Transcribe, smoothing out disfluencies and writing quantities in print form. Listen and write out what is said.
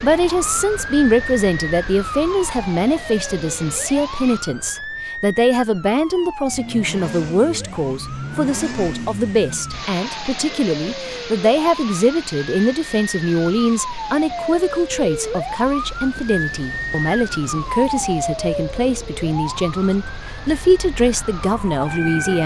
But it has since been represented that the offenders have manifested a sincere penitence, that they have abandoned the prosecution of the worst cause for the support of the best, and, particularly, that they have exhibited in the defense of New Orleans unequivocal traits of courage and fidelity. Formalities and courtesies had taken place between these gentlemen. Lafitte addressed the governor of Louisiana